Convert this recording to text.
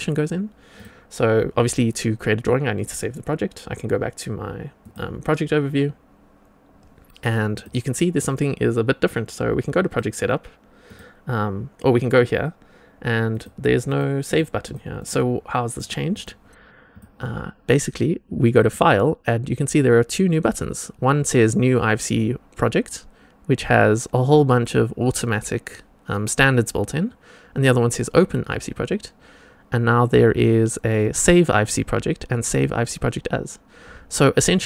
goes in. So obviously to create a drawing, I need to save the project. I can go back to my project overview, and you can see there's something is a bit different. So we can go to project setup, or we can go here, and there's no save button here. So how has this changed? Basically, we go to file, and you can see there are two new buttons. One says new IFC project, which has a whole bunch of automatic standards built in, and the other one says open IFC project. And now there is a save IFC project and save IFC project as. So essentially